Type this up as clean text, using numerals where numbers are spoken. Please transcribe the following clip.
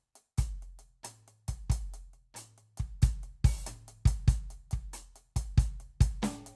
(no speech)